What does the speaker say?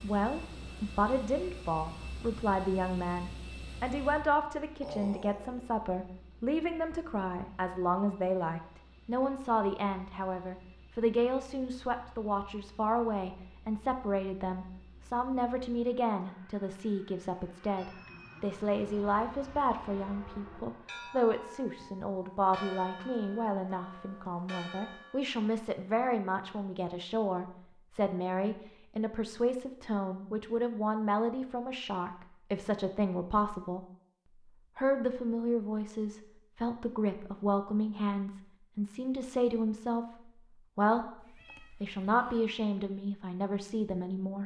"Well, but it didn't fall," replied the young man, and he went off to the kitchen to get some supper, leaving them to cry as long as they liked. No one saw the end, however, for the gale soon swept the watchers far away and separated them, some never to meet again till the sea gives up its dead. This lazy life is bad for young people, though it suits an old body like me well enough in calm weather. "We shall miss it very much when we get ashore," said Mary, in a persuasive tone which would have won Melody from a shark, if such a thing were possible. Heard the familiar voices, felt the grip of welcoming hands, and seemed to say to himself, "Well, they shall not be ashamed of me if I never see them any more."